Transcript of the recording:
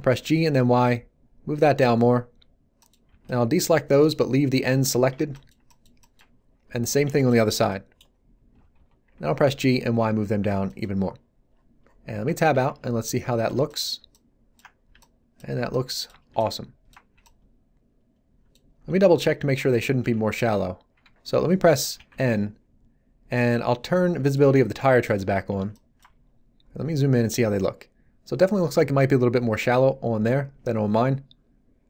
Press G and then Y. Move that down more. And I'll deselect those, but leave the ends selected. And the same thing on the other side. Now I'll press G and Y, move them down even more. And let me tab out and let's see how that looks. And that looks awesome. Let me double check to make sure they shouldn't be more shallow. So let me press N and I'll turn visibility of the tire treads back on. Let me zoom in and see how they look. So it definitely looks like it might be a little bit more shallow on there than on mine.